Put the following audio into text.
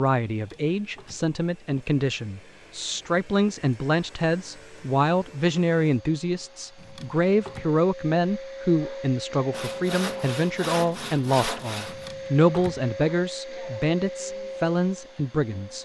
variety of age, sentiment, and condition. Striplings and blanched heads, wild, visionary enthusiasts, grave, heroic men who, in the struggle for freedom, had ventured all and lost all. Nobles and beggars, bandits, felons, and brigands.